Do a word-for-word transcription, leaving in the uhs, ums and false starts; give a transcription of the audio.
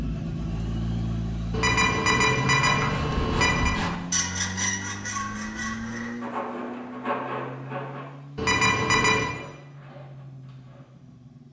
(no speech)